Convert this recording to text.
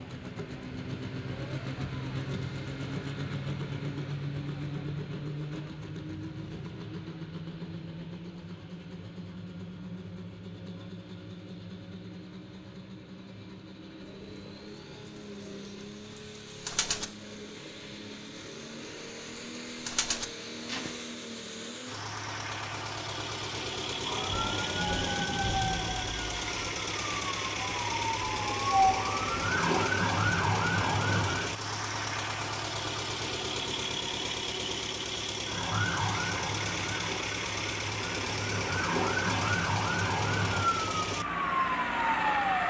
(no speech)